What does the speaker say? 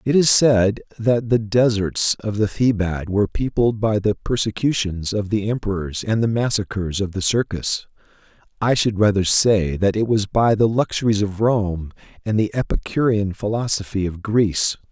It is said that the deserts of the Thebaid were peopled by the persecutions of the emperors and the massacres of the circus. I should rather say that it was by the luxuries of Rome and the Epicurean philosophy of Greece.